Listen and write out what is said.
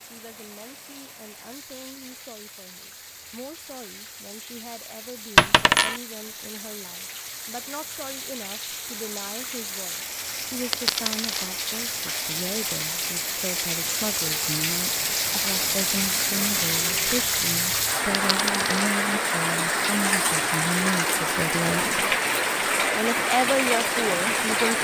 she was immensely and unfeignedly sorry for him. More sorry than she had ever been for anyone in her life, but not sorry enough to deny his voice. He was the son of that Joseph the Yoga who killed by the smugglers in the night, of that dozen single Christians spread over the American soil and music and the notes of their glory. And if ever you're poor, you can